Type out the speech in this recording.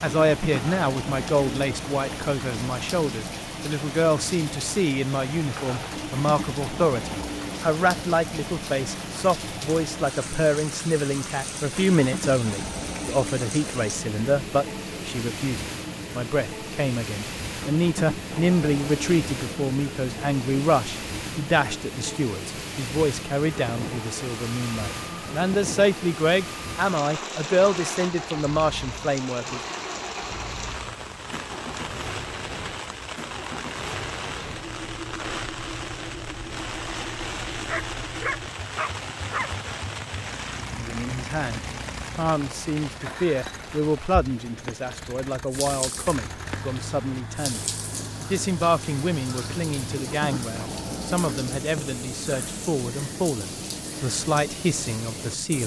As I appeared now with my gold-laced white coat over my shoulders, the little girl seemed to see in my uniform a mark of authority. Her rat-like little face, soft voice like a purring, snivelling cat. For a few minutes only, I offered a heat ray cylinder, but she refused. My breath came again. Anita nimbly retreated before Miko's angry rush. He dashed at the stewards, his voice carried down through the silver moonlight. "Land us safely, Greg." "Am I?" A girl descended from the Martian flame workers. In his hand, Hans seemed to fear we will plunge into this asteroid like a wild comet gone suddenly tanned. Disembarking women were clinging to the gangway. Some of them had evidently surged forward and fallen. The slight hissing of the seal